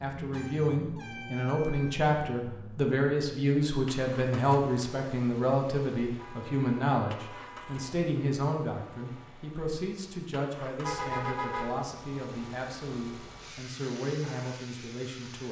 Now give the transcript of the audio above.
After reviewing, in an opening chapter, the various views which have been held respecting the relativity of human knowledge, and stating his own doctrine, he proceeds to judge by this standard the philosophy of the Absolute and Sir William Hamilton's relation to it.